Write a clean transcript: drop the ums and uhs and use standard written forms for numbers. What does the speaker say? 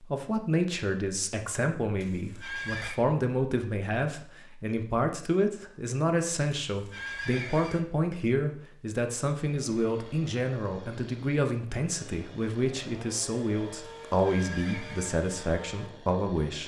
of what nature this example may be, what form the motive may have, and impart to it is not essential. The important point here is that something is willed in general and the degree of intensity with which it is so willed always be the satisfaction of a wish.